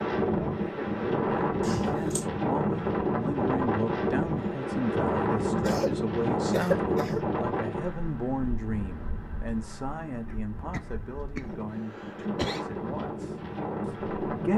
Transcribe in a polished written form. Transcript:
Looked down the Hudson Valley that stretches away southward like a heaven-born dream, and sigh at the impossibility of going 2 ways at once.